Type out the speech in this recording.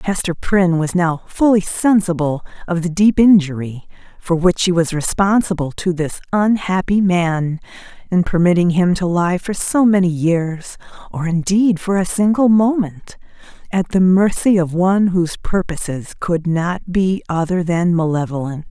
Hester Prynne was now fully sensible of the deep injury for which she was responsible to this unhappy man in permitting him to lie for so many years, or indeed for a single moment, at the mercy of one whose purposes could not be other than malevolent.